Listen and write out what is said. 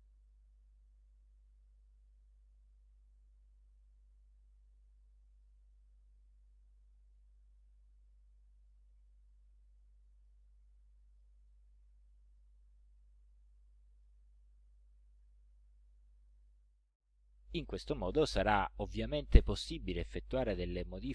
In questo modo sarà ovviamente possibile effettuare delle modifiche